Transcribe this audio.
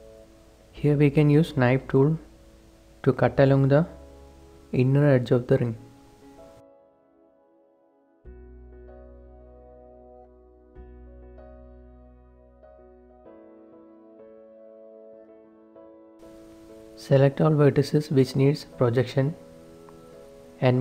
Here we can use knife tool to cut along the inner edge of the ring. Select all vertices which needs projection